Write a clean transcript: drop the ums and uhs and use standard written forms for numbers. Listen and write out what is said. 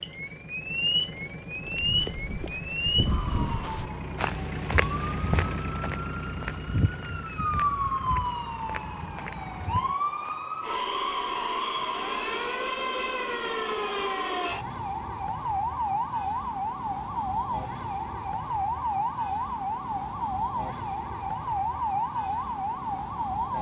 (no speech)